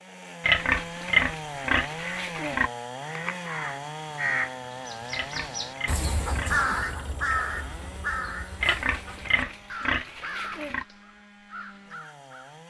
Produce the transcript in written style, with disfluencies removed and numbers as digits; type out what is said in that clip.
(no speech)